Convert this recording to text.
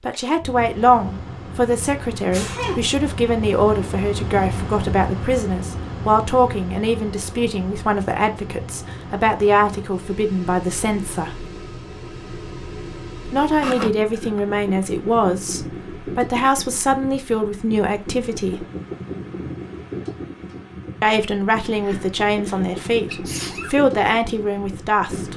But she had to wait long, for the secretary, who should have given the order for her to go, forgot about the prisoners, while talking and even disputing with one of the advocates about the article forbidden by the censor. Not only did everything remain as it was, but the house was suddenly filled with new activity. Raved and rattling with the chains on their feet, filled the anteroom with dust